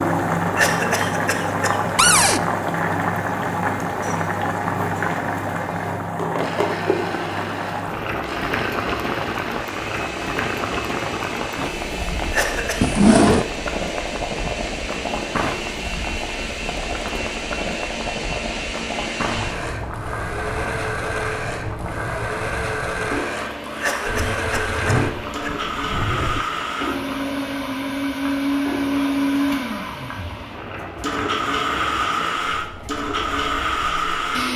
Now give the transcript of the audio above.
(no speech)